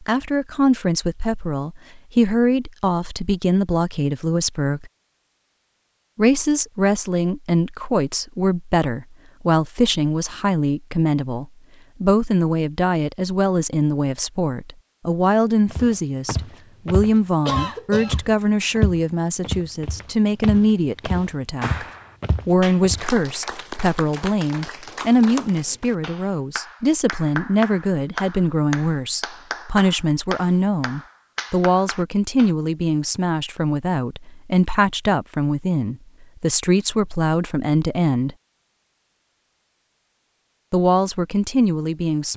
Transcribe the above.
After a conference with Pepperrell, he hurried off to begin the blockade of Louisbourg. Races, wrestling, and quoits were better, while fishing was highly commendable, both in the way of diet as well as in the way of sport. A wild enthusiast, William Vaughan, urged Governor Shirley of Massachusetts to make an immediate counterattack. Warren was cursed, Pepperrell blamed, and a mutinous spirit arose. Discipline, never good, had been growing worse. Punishments were unknown. The walls were continually being smashed from without and patched up from within. The streets were plowed from end to end. The walls were continually being